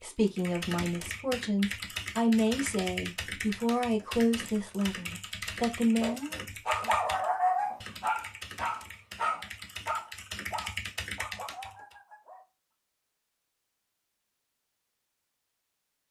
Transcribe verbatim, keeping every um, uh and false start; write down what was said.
Speaking of my misfortunes, I may say, before I close this letter, that the man